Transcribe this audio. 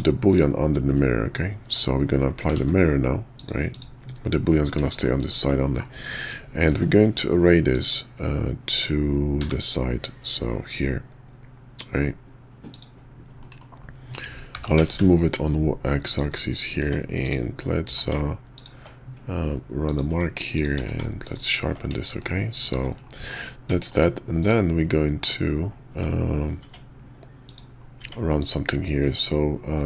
the boolean under the mirror. Okay, so we're going to apply the mirror now, right? But the boolean is going to stay on this side only, and we're going to array this to the side, so here, right? Let's move it on x-axis here, and let's run a mark here, and let's sharpen this. Okay, so that's that, and then we're going to run something here. So